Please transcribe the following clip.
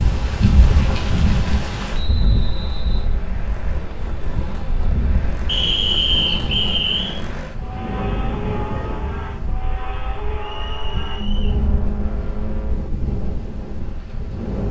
(no speech)